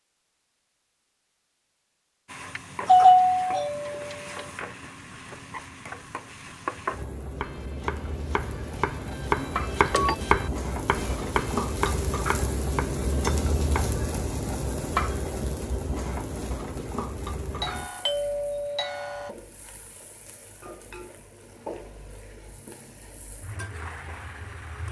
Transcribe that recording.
(no speech)